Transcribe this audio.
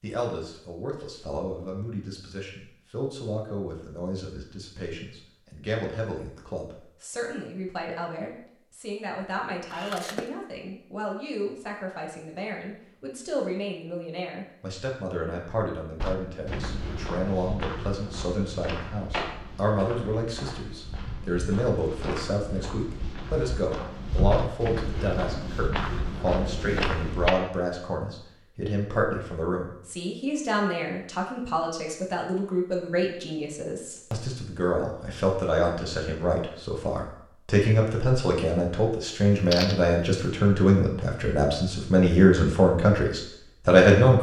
The eldest, a worthless fellow of a moody disposition, filled Sulaco with the noise of his dissipations, and gambled heavily at the club. Certainly, replied Albert, seeing that without my title I should be nothing, while you, sacrificing the Baron, would still remain the millionaire. My stepmother and I parted on the garden terrace, which ran along the pleasant southern side of the house. Our mothers were like sisters. There is the mailboat for the south next week. Let us go. The long folds of the damask curtain, falling straight from the broad brass cornice, hid him partly from the room. See, he's down there, talking politics with that little group of great geniuses. Justice to the girl, I felt that I ought to set him right, so far. Taking up the pencil again, I told the strange man that I had just returned to England after an absence of many years in foreign countries, that I had known